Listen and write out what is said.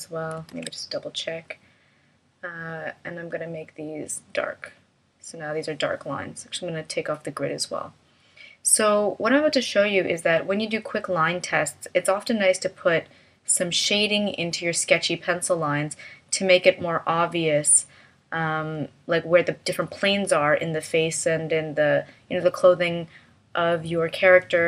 as well. Maybe just double check. And I'm going to make these dark. So now these are dark lines. Actually, I'm going to take off the grid as well. So what I'm about to show you is that when you do quick line tests, it's often nice to put some shading into your sketchy pencil lines to make it more obvious, like where the different planes are in the face and in the, the clothing of your character.